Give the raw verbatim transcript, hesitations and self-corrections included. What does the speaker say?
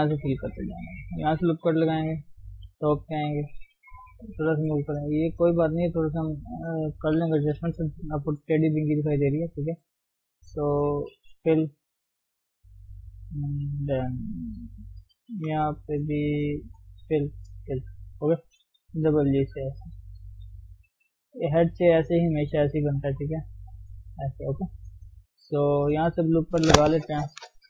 यहाँ से फिल करते जाना है। यहाँ से लूप कट लगाएंगे, टॉप पे आएंगे, थोड़ा सा मूव करेंगे। ये कोई बात नहीं, थोड़ा सा हम कर लेंगे एडजस्टमेंट। आपको टेडी बिंगी दिखाई दे रही है, ठीक है। सो फिल देन यहाँ पे भी फिल फिल ओके, डबल जी से ऐसे, ये हेड से ऐसे ही हमेशा ऐसे ही बनता है, ठीक है, ऐसे ओके। सो यहाँ से लूप पर लगा लेते हैं,